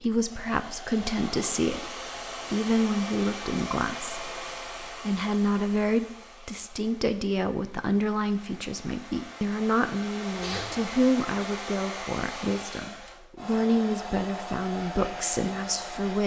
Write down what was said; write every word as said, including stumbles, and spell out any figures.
He was perhaps content to see it, even when he looked in the glass, and had not a very distinct idea what the underlying features might be. There are not many men to whom I would go for wisdom. Learning is better found in books, and as for wit,